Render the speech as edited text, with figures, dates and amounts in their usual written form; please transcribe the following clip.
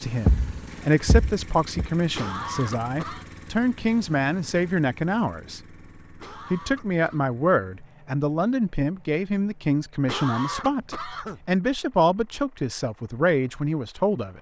to him, and accept this proxy commission, says I. Turn king's man and save your neck and ours. He took me at my word, and the London pimp gave him the king's commission on the spot, and Bishop all but choked hisself with rage when he was told of it.